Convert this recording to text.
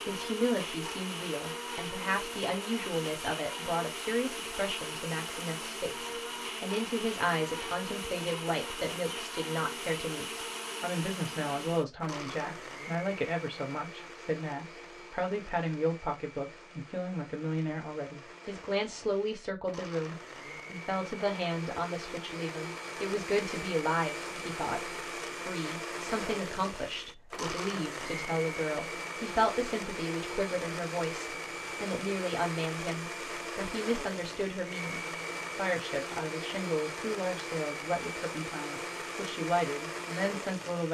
His humility seemed real, and perhaps the unusualness of it brought a curious expression to Maximet's face, and into his eyes a contemplative light that Noakes did not care to meet. "I'm in business now as well as Tommy and Jack, and I like it ever so much," said Nat, proudly patting the old pocketbook and feeling like a millionaire already. His glance slowly circled the room and fell to the hand on the switch lever. It was good to be alive, he thought. Free, something accomplished, with leave to tell the girl. He felt the sympathy which quivered in her voice, and it nearly unmanned him, but he misunderstood her meaning. Fire ship out of the shingle with 2 large sails wet with turpentine, which she lighted, and then sent the little